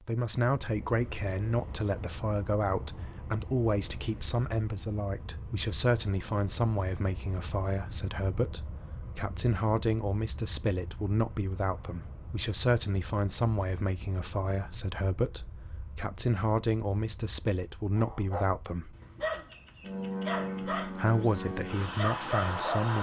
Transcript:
They must now take great care not to let the fire go out, and always to keep some embers alight. "We shall certainly find some way of making a fire," said Herbert. "Captain Harding or Mr. Spilett will not be without them." "We shall certainly find some way of making a fire," said Herbert. "Captain Harding or Mr. Spilett will not be without them." How was it that he had not found some